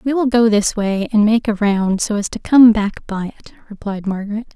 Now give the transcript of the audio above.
"We will go this way and make a round so as to come back by it," replied Margaret.